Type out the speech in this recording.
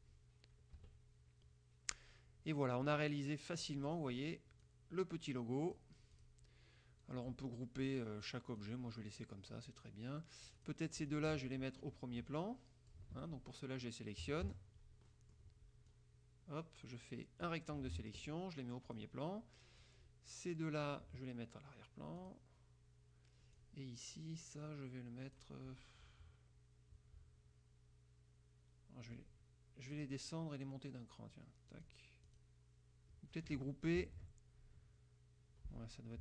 Et voilà, on a réalisé facilement, vous voyez, le petit logo. Alors on peut grouper chaque objet, moi je vais laisser comme ça, c'est très bien. Peut-être ces deux-là, je vais les mettre au premier plan. Hein, donc pour cela, je les sélectionne. Hop, je fais un rectangle de sélection, je les mets au premier plan. Ces deux-là, je vais les mettre à l'arrière-plan. Et ici, ça, je vais le mettre... Je vais les descendre et les monter d'un cran, tiens. Tac. Peut-être les grouper. Ouais, ça doit être